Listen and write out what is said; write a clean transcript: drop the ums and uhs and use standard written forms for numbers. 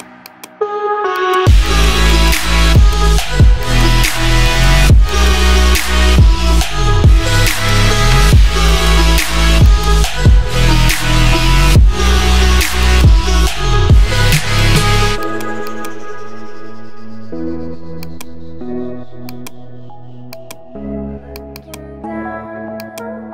(no speech)